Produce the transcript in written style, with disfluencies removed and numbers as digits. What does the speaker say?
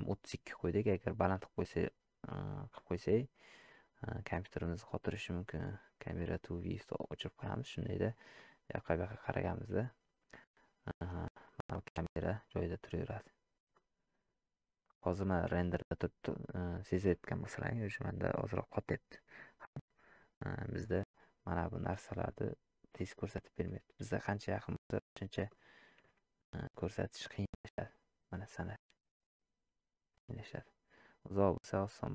32 qo'ydik. Agar baland qilib qo'ysak, kompyuterimiz xotirishi mumkin. Kamera to view o'chirib qo'yamiz. Shundayda yoqqa qaraganimizda kamera joyida turaveradi. Hozir men renderda turibdi. Sezayotgan bo'lsalaring, o'sha menda ozroq qotyapti. Bizda mana bu narsalarni tez ko'rsatib bermayapti. Bizda qancha yaqin bo'lsa, shuncha ko'rsatish qiyinlashadi. Mana sanash qiyinlashadi. Uzoq bo'lsa oson